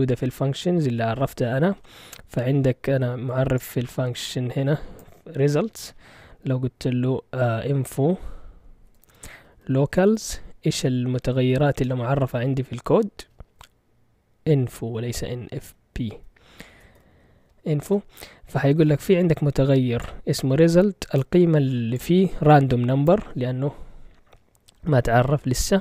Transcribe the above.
موجودة في الفانكشنز اللي عرفتها أنا. فعندك أنا معرف في الفانكشن هنا results، لو قلت له info locals، إيش المتغيرات اللي معرفة عندي في الكود؟ info وليس nfp info. فهيقول لك في عندك متغير اسمه result، القيمة اللي فيه random number لأنه ما تعرف لسه،